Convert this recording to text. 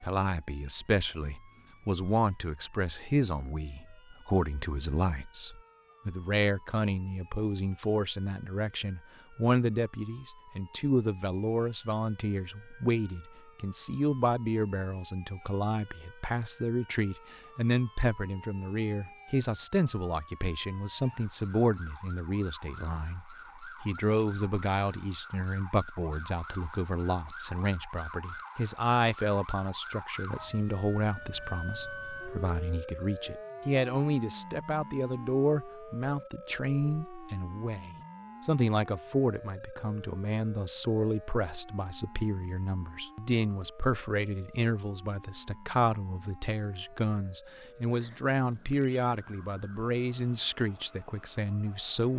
Calliope, especially, was wont to express his ennui according to his lights. With rare cunning, the opposing force in that direction, one of the deputies and 2 of the valorous volunteers waited, concealed by beer barrels, until Calliope had passed the retreat, and then peppered him from the rear. His ostensible occupation was something subordinate in the real estate line. He drove the beguiled Easterner in buckboards out to look over lots and ranch property. His eye fell upon a structure that seemed to hold out this promise, providing he could reach it. He had only to step out the other door, mount the train, and away. Something like a fort it might become to a man thus sorely pressed by superior numbers. The din was perforated at intervals by the staccato of the Terror's guns, and was drowned periodically by the brazen screech that Quicksand knew so